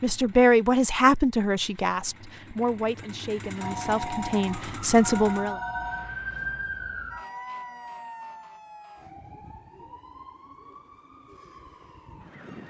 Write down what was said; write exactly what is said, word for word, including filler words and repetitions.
"Mister Barry, what has happened to her?" she gasped, more white and shaken than the self-contained, sensible Marilla.